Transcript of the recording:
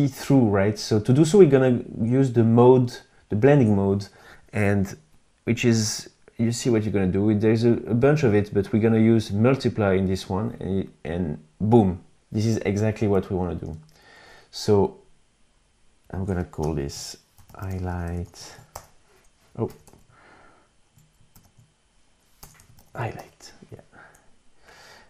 through, right? So to do so, we're gonna use the mode, the blending mode, and which is, you see what you're gonna do. There's a bunch of it, but we're gonna use multiply in this one, and boom, this is exactly what we want to do. So I'm gonna call this highlight. Oh, highlight, yeah.